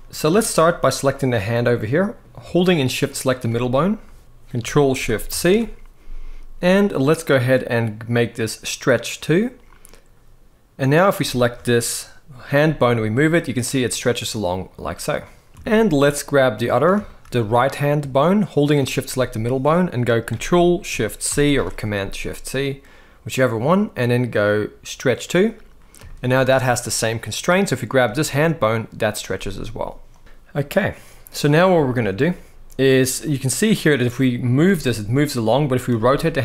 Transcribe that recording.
So let's start by selecting the hand over here, holding and shift select the middle bone, Control Shift C, and let's go ahead and make this stretch too. And now if we select this hand bone and we move it, you can see it stretches along like so. And let's grab the right hand bone, holding and shift select the middle bone and go Control Shift C or Command Shift C, whichever one, and then go stretch too. And now that has the same constraint. So if you grab this hand bone, that stretches as well. Okay, so now what we're gonna do is, you can see here that if we move this, it moves along, but if we rotate the